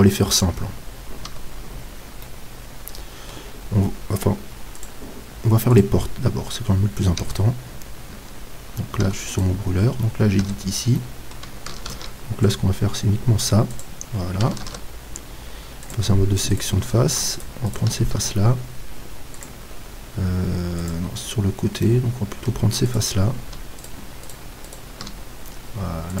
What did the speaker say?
va les faire simples. On va faire les portes d'abord, c'est quand même le plus important. Donc là je suis sur mon brûleur, donc là j'édite ici. Donc là ce qu'on va faire c'est uniquement ça. Voilà. Passer en mode de sélection de face. On va prendre ces faces là. Non, sur le côté, donc on va plutôt prendre ces faces là. Voilà.